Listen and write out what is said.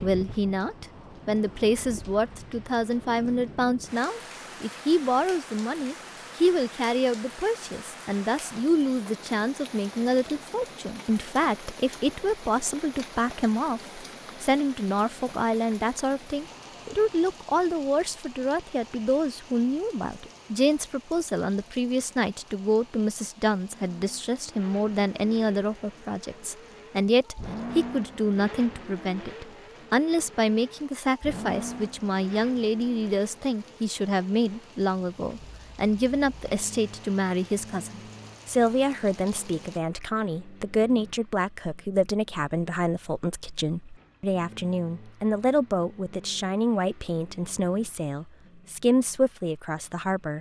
Will he not? When the place is worth 2,500 pounds now, if he borrows the money, he will carry out the purchase, and thus you lose the chance of making a little fortune. In fact, if it were possible to pack him off, send him to Norfolk Island, that sort of thing, it would look all the worse for Dorothea to those who knew about it. Jane's proposal on the previous night to go to Mrs. Dunn's had distressed him more than any other of her projects, and yet he could do nothing to prevent it, unless by making the sacrifice which my young lady readers think he should have made long ago, and given up the estate to marry his cousin. Sylvia heard them speak of Aunt Connie, the good-natured black cook who lived in a cabin behind the Fultons' kitchen. Saturday afternoon, and the little boat with its shining white paint and snowy sail skimmed swiftly across the harbor.